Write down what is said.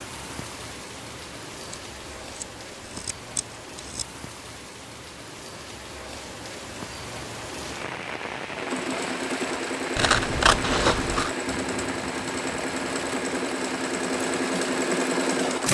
(no speech)